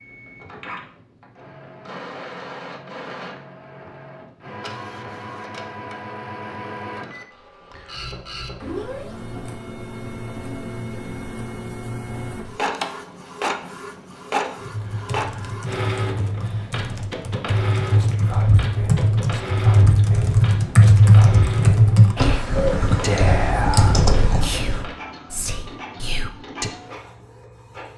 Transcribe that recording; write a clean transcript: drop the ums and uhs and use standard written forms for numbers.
(no speech)